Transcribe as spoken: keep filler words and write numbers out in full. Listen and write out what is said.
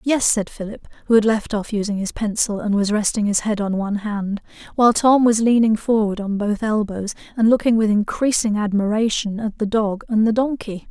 "Yes," said Philip, who had left off using his pencil and was resting his head on one hand, while Tom was leaning forward on both elbows and looking with increasing admiration at the dog and the donkey.